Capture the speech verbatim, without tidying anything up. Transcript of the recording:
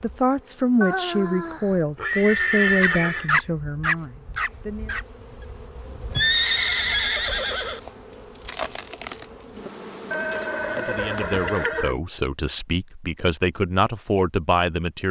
The thoughts from which she recoiled forced their way back into her mind. The near to the end of their rope, though, so to speak, because they could not afford to buy the material